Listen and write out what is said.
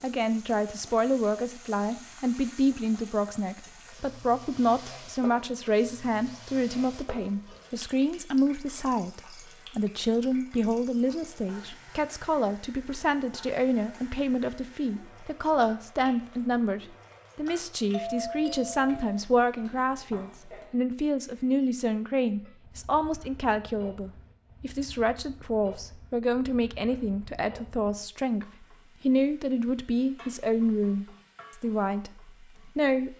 Again he tried to spoil the work as a fly, and bit deeply into Brok's neck. But Brok would not so much as raise his hand to rid him of the pain. The screens are moved aside, and the children behold a little stage, a cat's collar to be presented to the owner on payment of the fee, the collar stamped and numbered. The mischief these creatures sometimes work in grass fields, and in fields of newly sown grain, is almost incalculable. If these wretched dwarfs were going to make anything to add to Thor's strength, he knew that it would be his own ruin. He whined, "No,